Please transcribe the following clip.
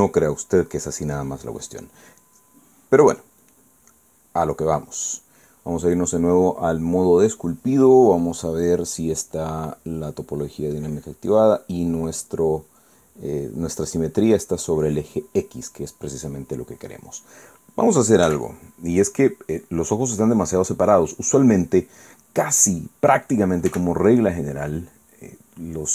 No crea usted que es así nada más la cuestión. Pero bueno, a lo que vamos. Vamos a irnos de nuevo al modo de esculpido. Vamos a ver si está la topología dinámica activada y nuestra simetría está sobre el eje X, que es precisamente lo que queremos. Vamos a hacer algo, y es que los ojos están demasiado separados. Usualmente, prácticamente como regla general, los